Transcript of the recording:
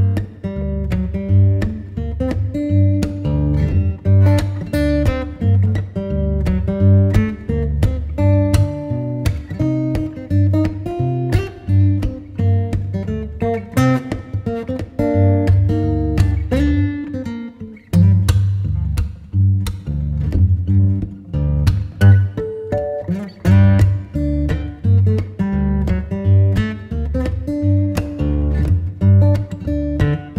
(no speech)